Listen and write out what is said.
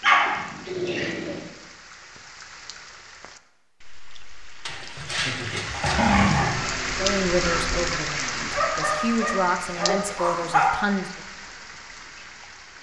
Flowing rivers over the land, with huge rocks and immense boulders of tons